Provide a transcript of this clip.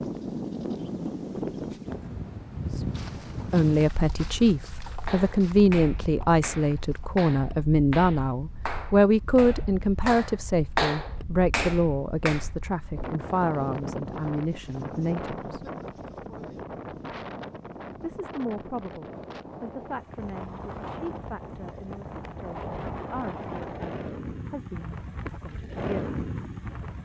Only a petty chief of a conveniently isolated corner of Mindanao, where we could, in comparative safety, break the law against the traffic in firearms and ammunition of natives. This is the more probable, as the fact remains that the chief factor in the resuscitation of the RFD has been the Scottish Guild.